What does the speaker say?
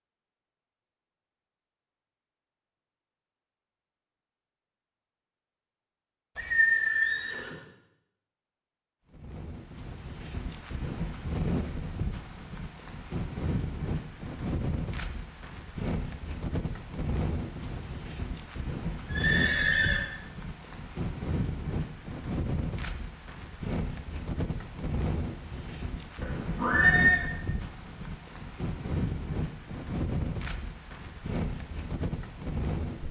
(no speech)